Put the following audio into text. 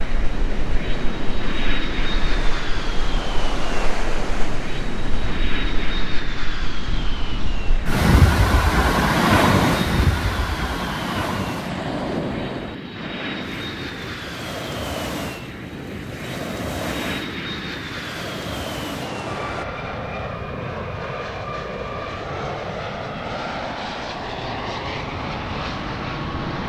(no speech)